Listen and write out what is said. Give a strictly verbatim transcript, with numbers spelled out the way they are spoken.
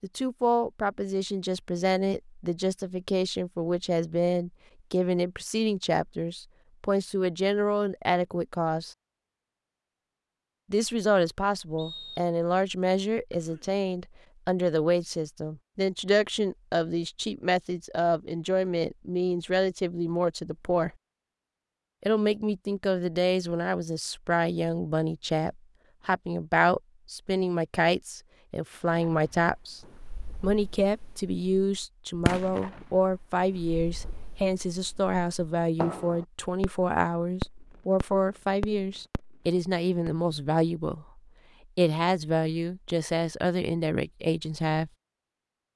The twofold proposition just presented, the justification for which has been given in preceding chapters, points to a general and adequate cause. This result is possible, and in large measure is attained under the wage system. The introduction of these cheap methods of enjoyment means relatively more to the poor. It'll make me think of the days when I was a spry young bunny chap, hopping about, spinning my kites, and flying my tops. Money kept to be used tomorrow or five years, hence is a storehouse of value for twenty-four hours or for five years. It is not even the most valuable. It has value just as other indirect agents have.